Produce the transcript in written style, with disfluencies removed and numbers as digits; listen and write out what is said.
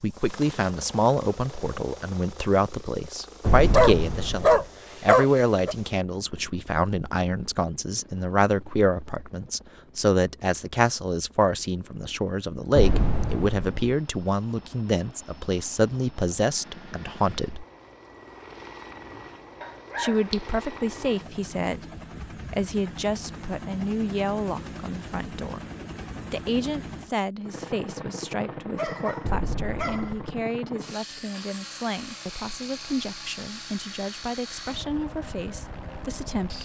We quickly found a small open portal and went throughout the place, quite gay at the shelter, everywhere lighting candles which we found in iron sconces in the rather queer apartments, so that, as the castle is far seen from the shores of the lake, it would have appeared to one looking thence a place suddenly possessed and haunted. She would be perfectly safe, he said, as he had just put a new Yale lock on the front door. The agent said his face was striped with court plaster, and he carried his left hand in a sling. For process of conjecture, and to judge by the expression of her face, this attempt